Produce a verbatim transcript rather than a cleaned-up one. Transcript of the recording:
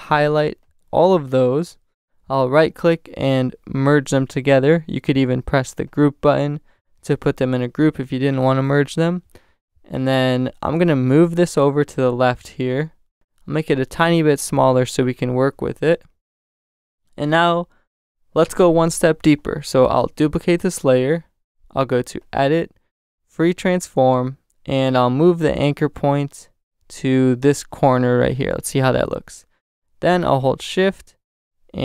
highlight all of those. I'll right click and merge them together. You could even press the group button to put them in a group if you didn't want to merge them. And then I'm going to move this over to the left here. I'll make it a tiny bit smaller so we can work with it. And now let's go one step deeper. So I'll duplicate this layer. I'll go to Edit, Free Transform, and I'll move the anchor point to this corner right here. Let's see how that looks. Then I'll hold Shift